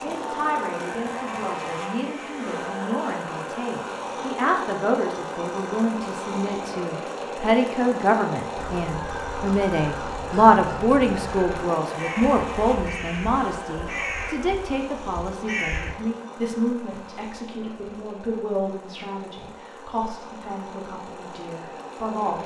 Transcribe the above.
tirade against his welfare, neither convicting nor immunity. He asked the voters if they were willing to submit to petticoat government and permit a lot of boarding school girls with more boldness than modesty to dictate the policies of the community. This movement, executed with more goodwill than strategy, cost the pen to a company dear. Above all,